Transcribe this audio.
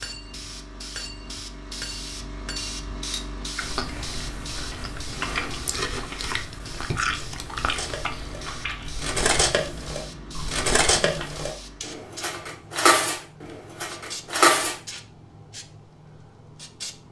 (no speech)